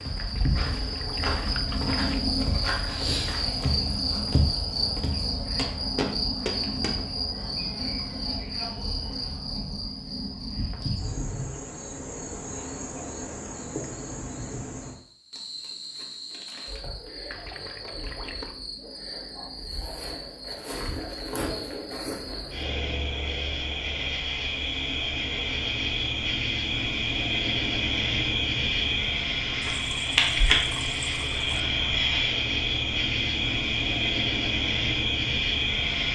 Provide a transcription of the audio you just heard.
(no speech)